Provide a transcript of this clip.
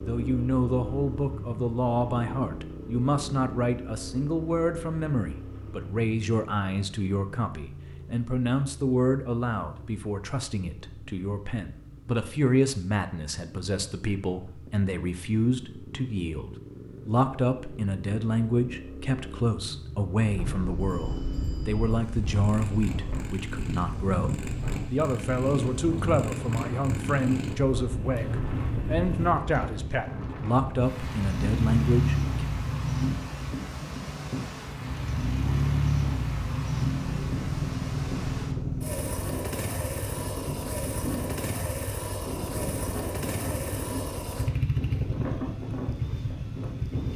Though you know the whole book of the law by heart, you must not write a single word from memory, but raise your eyes to your copy and pronounce the word aloud before trusting it to your pen. But a furious madness had possessed the people, and they refused to yield. Locked up in a dead language, kept close, away from the world, they were like the jar of wheat which could not grow. The other fellows were too clever for my young friend Joseph Wegg, and knocked out his patent. Locked up in a dead language.